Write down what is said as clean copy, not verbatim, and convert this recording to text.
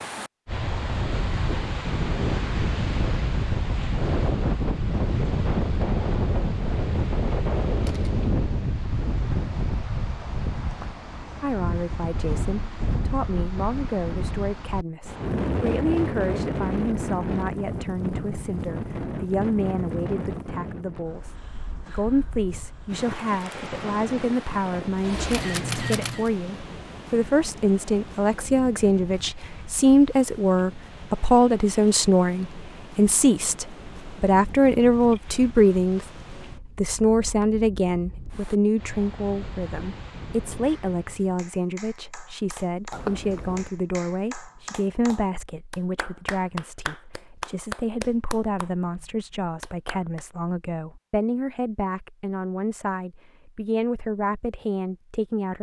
Chiron, replied Jason, taught me long ago the story of Cadmus. Greatly encouraged at finding himself not yet turned into a cinder, the young man awaited the attack of the bulls. The golden fleece you shall have if it lies within the power of my enchantments to get it for you. For the first instant, Alexei Alexandrovitch seemed, as it were, appalled at his own snoring, and ceased, but after an interval of 2 breathings, the snore sounded again with a new tranquil rhythm. "It's late, Alexei Alexandrovitch," she said, when she had gone through the doorway. She gave him a basket in which were the dragon's teeth, just as they had been pulled out of the monster's jaws by Cadmus long ago. Bending her head back and on one side, began with her rapid hand taking out her